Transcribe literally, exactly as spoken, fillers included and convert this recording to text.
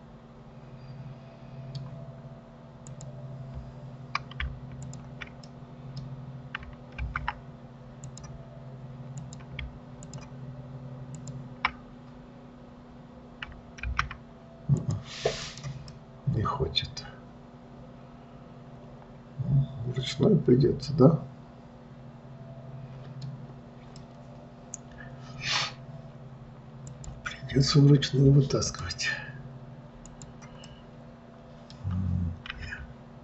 Не хочет. Вручную придется, да? Придется вручную вытаскивать.